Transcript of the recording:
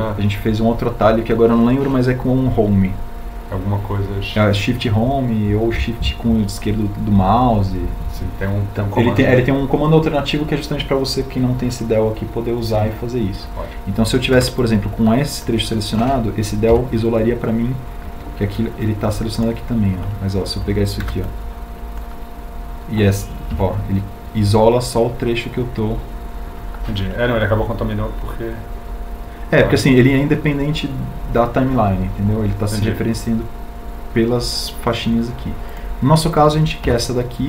A gente fez um outro atalho que agora eu não lembro, mas é com Home. Alguma coisa... Shift Home ou Shift com o esquerdo do mouse. Sim, tem um comando. Ele tem um comando alternativo que é justamente para você que não tem esse del aqui poder usar e fazer isso. Ótimo. Então se eu tivesse, por exemplo, com esse trecho selecionado, esse del isolaria para mim, que aqui ele está selecionado aqui também. Ó. Mas ó, se eu pegar isso aqui, ó, e ó, ele isola só o trecho que eu tô... Entendi. Não, ele acabou contaminando porque... porque assim, ele é independente da timeline, entendeu? Ele está se referenciando pelas faixinhas aqui. No nosso caso, a gente quer essa daqui